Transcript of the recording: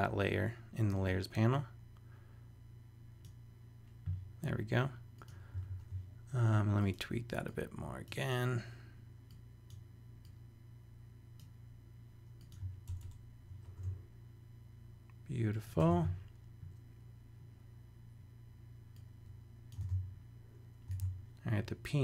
that layer in the layers panel. There we go. Let me tweak that a bit more again. Beautiful. All right, the P